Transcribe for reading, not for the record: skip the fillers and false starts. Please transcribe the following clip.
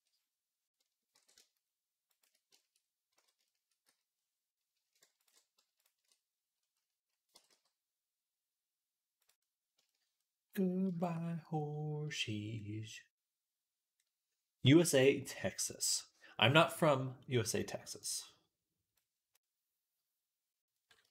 Goodbye, horses. USA, Texas. I'm not from USA, Texas.